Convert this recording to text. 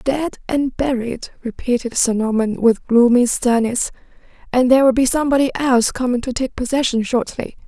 "Dead and buried," repeated Sir Norman with gloomy sternness, "and there will be somebody else coming to take possession shortly.